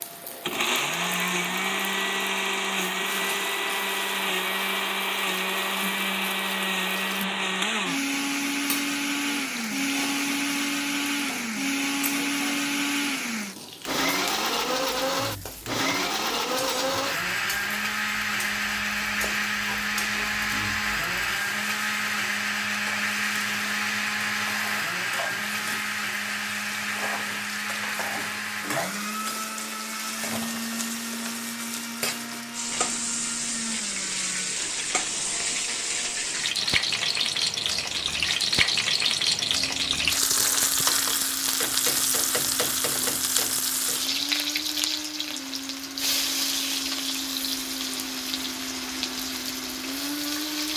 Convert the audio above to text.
(no speech)